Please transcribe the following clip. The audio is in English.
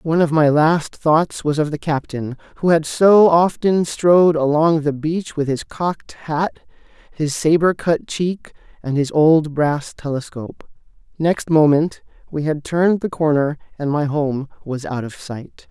One of my last thoughts was of the captain, who had so often strode along the beach with his cocked hat, his saber-cut cheek, and his old brass telescope. Next moment, we had turned the corner, and my home was out of sight.